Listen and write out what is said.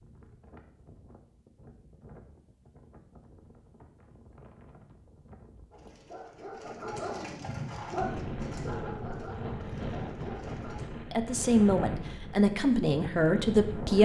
At the same moment, and accompanying her to the pier